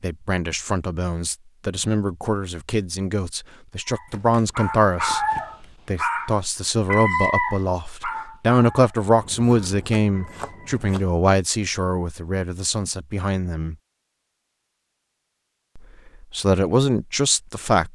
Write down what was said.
They brandished frontal bones, the dismembered quarters of kids and goats. They struck the bronze cantharis. They tossed the silver obba up aloft. Down a cleft of rocks and woods they came, trooping to a wide seashore with the red of the sunset behind them. So that it wasn't just the fact